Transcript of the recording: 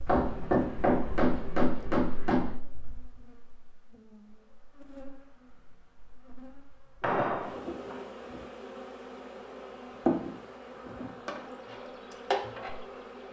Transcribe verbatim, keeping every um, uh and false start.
(no speech)